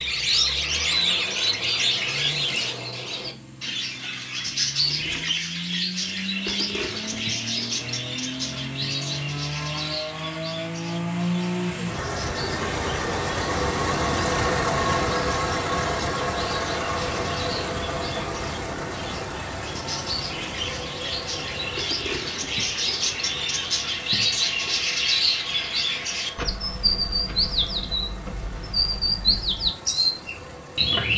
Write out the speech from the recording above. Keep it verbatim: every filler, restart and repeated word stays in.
(no speech)